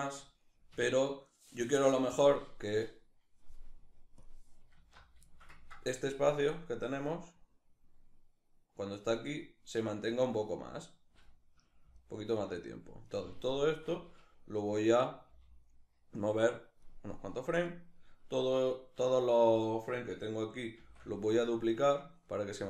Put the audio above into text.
más, pero yo quiero a lo mejor que este espacio que tenemos, cuando está aquí, se mantenga un poco más. Un poquito más de tiempo. Entonces, todo esto lo voy a mover unos cuantos frames. Todos los frames que tengo aquí los voy a duplicar para que se